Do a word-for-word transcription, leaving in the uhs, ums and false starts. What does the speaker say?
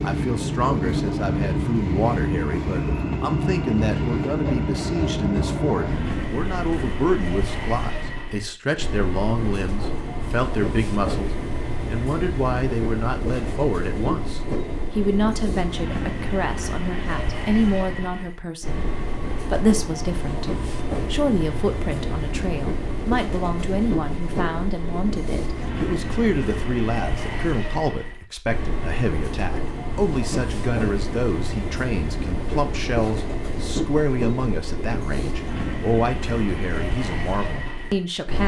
I feel stronger since I've had food and water, Harry, but I'm thinking that we're going to be besieged in this fort. We're not overburdened with supplies. They stretched their long limbs, felt their big muscles, and wondered why they were not led forward at once. He would not have ventured a caress on her hat any more than on her person. But this was different. Surely a footprint on a trail might belong to anyone who found and wanted it. It was clear to the three lads that Colonel Talbot expected a heavy attack. Only such gunner as those he trains can plump shells squarely among us at that range. Oh, I tell you, Harry, he's a marvel. He shook hands.